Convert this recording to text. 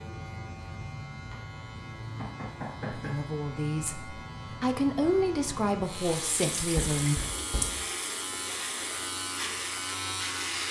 Of all these, I can only describe a horse simply as